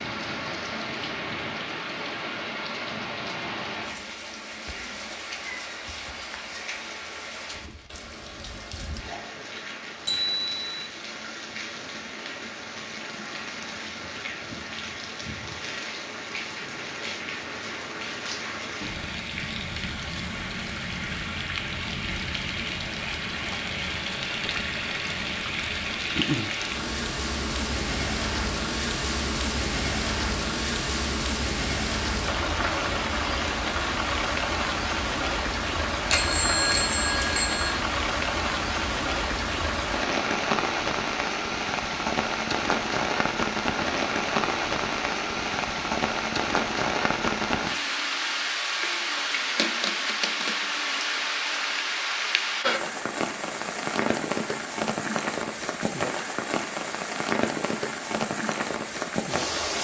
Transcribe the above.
(no speech)